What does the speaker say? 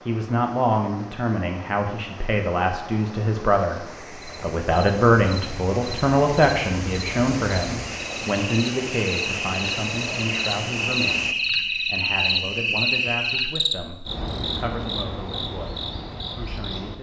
He was not long in determining how he should pay the last dues to his brother, but without adverting to the little paternal affection he had shown for him, went into the cave to find something to enshroud his remains, and having loaded one of his asses with them, covered them over with wood.